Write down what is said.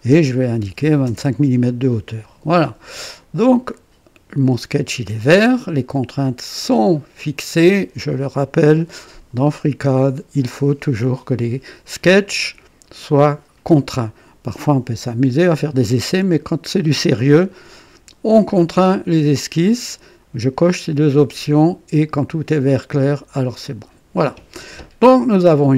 et je vais indiquer 25 mm de hauteur. Voilà. Donc, mon sketch, il est vert, les contraintes sont fixées. Je le rappelle, dans FreeCAD, il faut toujours que les sketchs soient contraints. Parfois, on peut s'amuser à faire des essais, mais quand c'est du sérieux, on contraint les esquisses. Je coche ces deux options, et quand tout est vert clair, alors c'est bon. Voilà. Donc, nous avons